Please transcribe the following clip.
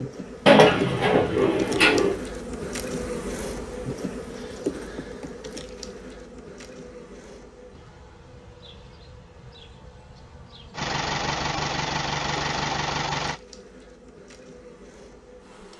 (no speech)